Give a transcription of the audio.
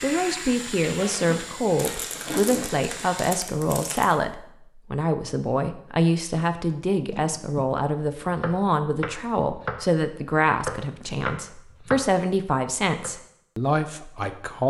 The roast beef here was served cold with a plate of escarole salad. When I was a boy, I used to have to dig escarole out of the front lawn with a trowel so that the grass could have a chance, for 75 cents. Life I call